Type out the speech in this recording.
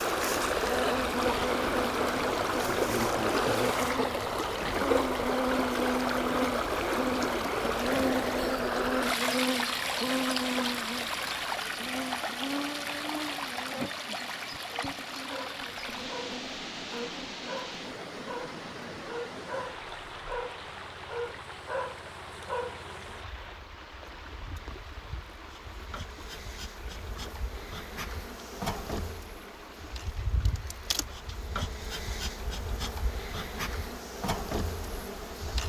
(no speech)